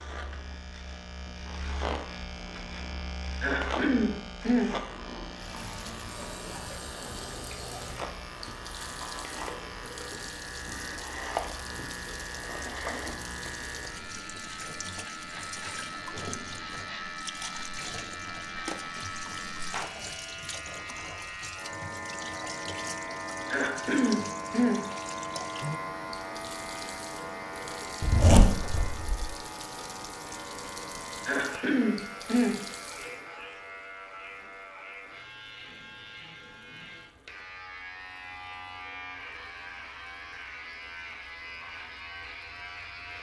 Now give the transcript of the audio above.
(no speech)